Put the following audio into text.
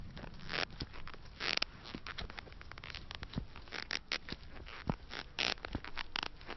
(no speech)